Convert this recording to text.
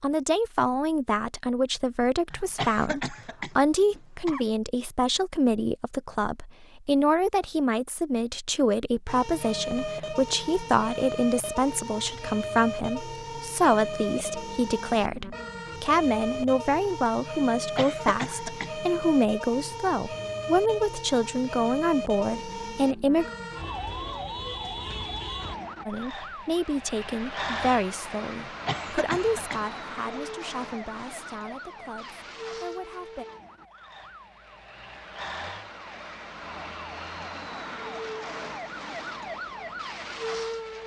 On the day following that on which the verdict was found, Undy convened a special committee of the club in order that he might submit to it a proposition which he thought it indispensable should come from him. So, at least, he declared. Cabmen know very well who must go fast and who may go slow. Women with children going on board and immigrants may be taken very slowly. Could Undy Scott have had Mr. Schafenbras down at the club, there would have been